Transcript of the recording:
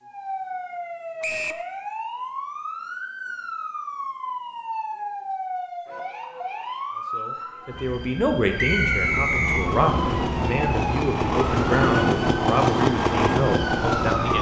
Also, that there would be no great danger in hopping to a rock to command a view of the open ground whence the robbery was being held down the